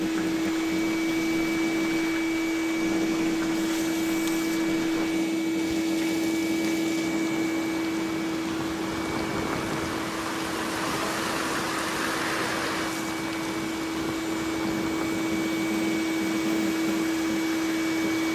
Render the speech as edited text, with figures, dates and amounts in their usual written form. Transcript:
(no speech)